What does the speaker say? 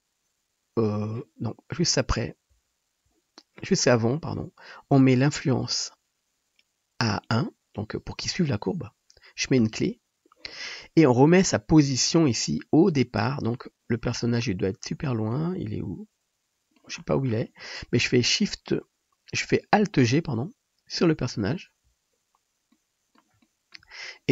non, juste avant, pardon, on met l'influence à 1, donc pour qu'il suive la courbe. Je mets une clé et on remet sa position ici au départ. Donc le personnage il doit être super loin, il est où? Je sais pas où il est, mais je fais Alt G pardon sur le personnage